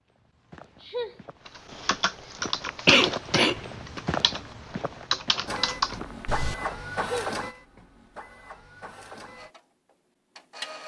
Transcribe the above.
(no speech)